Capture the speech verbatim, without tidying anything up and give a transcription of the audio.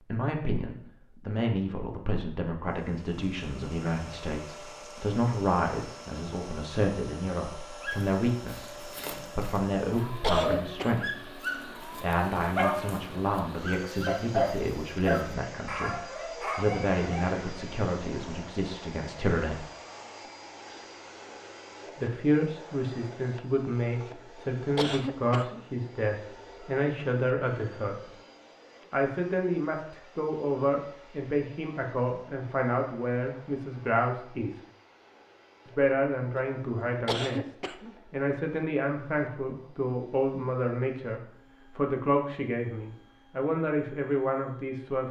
In my opinion, the main evil of the present democratic institutions of the United States does not arise, as is often asserted in Europe, from their weakness, but from their overpowering strength. And I am not so much alarmed at the excess of liberty which reigns in that country, as at the very inadequate securities which exist against tyranny. The fierce resistance would make certainly discard his death, and I shudder at the thought. I certainly must go over and pay him a call and find out where Missus Grouse is. It's better than trying to hide our nest, and I certainly am thankful to old Mother Nature for the cloak she gave me. I wonder if every one of these twelve